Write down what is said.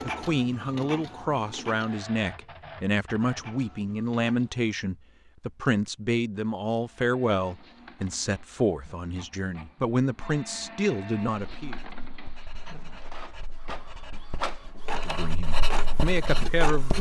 The queen hung a little cross round his neck, and after much weeping and lamentation, the prince bade them all farewell and set forth on his journey. But when the prince still did not appear, bring him. Make a pair of